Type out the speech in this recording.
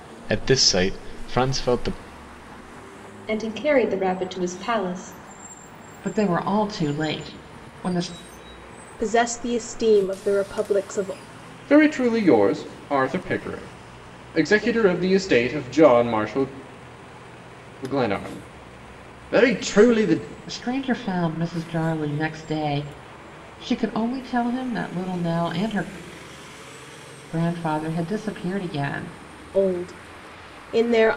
At this sight, Franz felt the and he carried the rabbit to his palace. But they were all too late. When the possessed the esteem of the republics of Very truly yours, Arthur Pickering, executor of the estate of John Marshall Glenarm. Very truly the stranger found Mrs. Jarley next day. She could only tell him that little Nell and her grandfather had disappeared again. Old. In their